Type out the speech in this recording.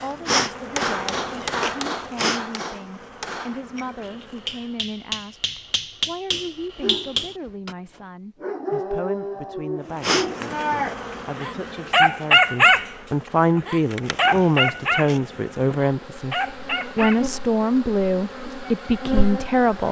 All the rest of the day he sat in the corner weeping, and his mother, who came in and asked, "Why are you weeping so bitterly, my son?" His poem Between the Banks has a touch of sincerity and fine feeling that almost atones for its overemphasis. When a storm blew, it became terrible.